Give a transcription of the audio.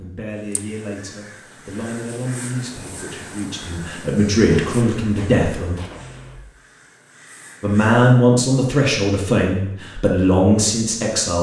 Barely a year later, the line in a London newspaper had reached him at Madrid, chronicling the death of a man once on the threshold of fame, but long since exiled